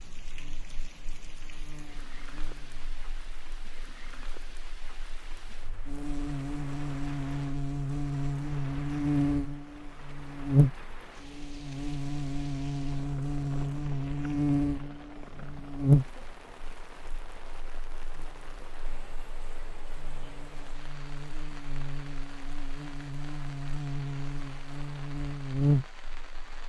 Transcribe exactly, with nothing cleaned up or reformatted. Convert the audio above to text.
Mm-hmm.